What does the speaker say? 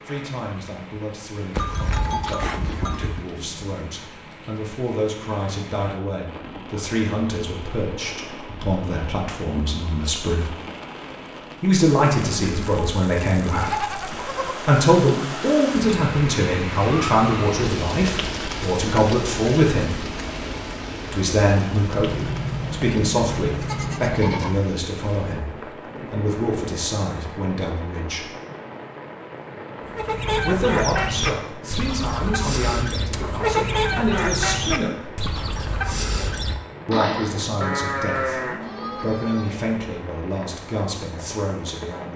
3 times that blood thrilling cry had gushed from the captive wolf's throat, and before those cries had died away, the 3 hunters were perched on their platforms among the spree. He was delighted to see his brothers when they came back, and told them all that had happened to him, how he had found the Water of Life, brought a goblet full with him. It was then Mukoki, speaking softly, beckoned the others to follow him, and with Wolf at his side, went down the ridge. With the rod struck 3 times on the iron gate of the castle, and it will spring open. Black was the silence of death, broken only faintly by the last gasping throes of the iron